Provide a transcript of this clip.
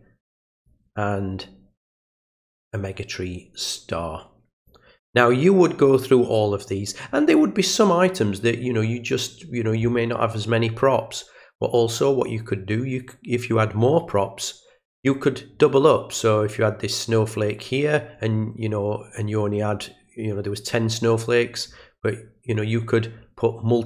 and a Mega Tree star. Now you would go through all of these, and there would be some items that you may not have as many props, but also what you could do, if you had more props, you could double up. So if you had this snowflake here, and you only had there was 10 snowflakes, but you could put multiple